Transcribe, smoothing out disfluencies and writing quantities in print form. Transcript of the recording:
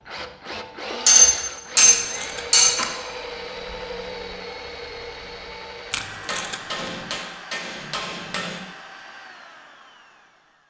(no speech)